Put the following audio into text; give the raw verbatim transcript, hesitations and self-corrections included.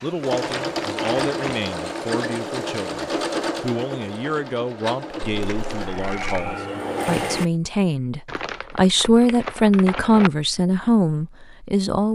Little Walter was all that remained of four beautiful children, who only a year ago romped gaily through the large halls. Rights maintained. I swear that friendly converse in a home is all